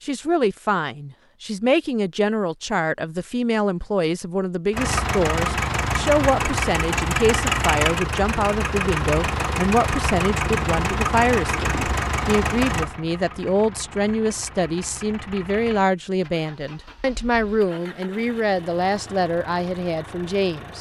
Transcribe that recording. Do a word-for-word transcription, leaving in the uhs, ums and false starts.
She's really fine. She's making a general chart of the female employees of one of the biggest stores to show what percentage in case of fire would jump out of the window and what percentage would run to the fire escape. He agreed with me that the old strenuous studies seemed to be very largely abandoned. I went to my room and reread the last letter I had had from James.